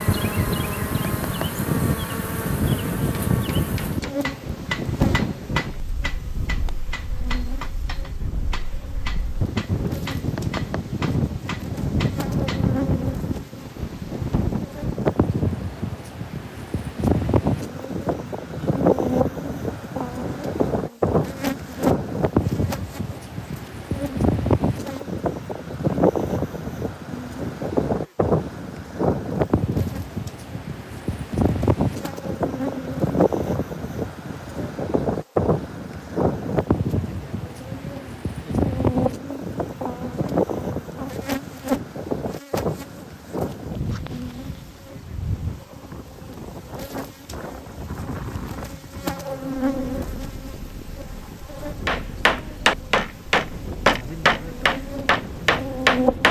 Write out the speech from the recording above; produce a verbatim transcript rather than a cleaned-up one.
(no speech)